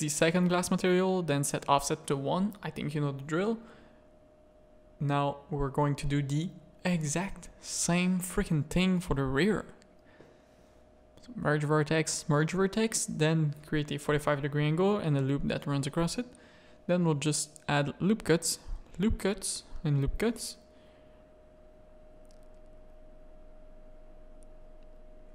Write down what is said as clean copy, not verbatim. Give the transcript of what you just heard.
the second glass material, then set offset to 1. I think you know the drill. Now we're going to do the exact same freaking thing for the rear. So merge vertex, then create a 45-degree angle and a loop that runs across it. Then we'll just add loop cuts, and loop cuts.